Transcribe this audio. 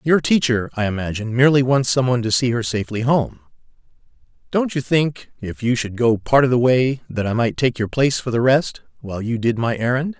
Your teacher, I imagine, merely wants someone to see her safely home. Don't you think, if you should go part of the way, that I might take your place for the rest, while you did my errand?